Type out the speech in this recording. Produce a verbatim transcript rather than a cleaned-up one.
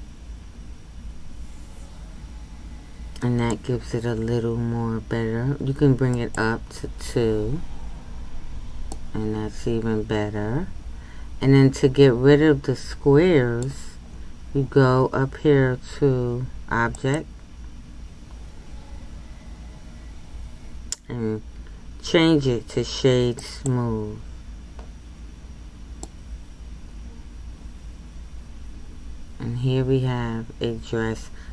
And that gives it a little more better. You can bring it up to two. And that's even better. And then to get rid of the squares, you go up here to Object. And change it to Shade Smooth. And here we have a dress.